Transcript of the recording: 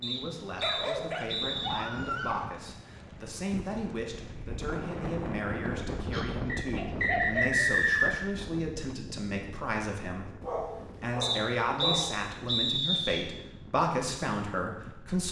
He was left was the favorite island of Bacchus, the same that he wished the Tyrrhenian mariners to carry him to, when they so treacherously attempted to make prize of him. As Ariadne sat lamenting her fate, Bacchus found her,